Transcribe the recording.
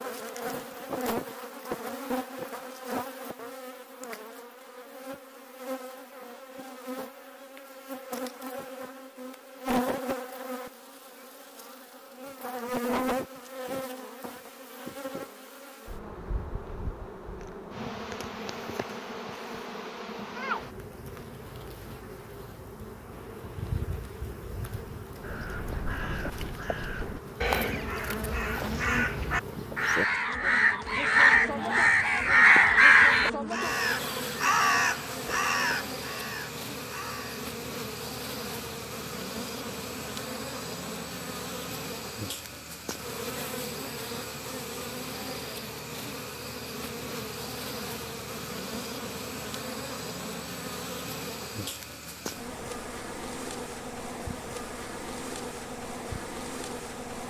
(no speech)